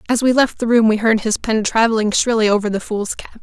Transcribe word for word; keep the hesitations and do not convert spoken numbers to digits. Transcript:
As we left the room, we heard his pen traveling shrilly over the fool's cap.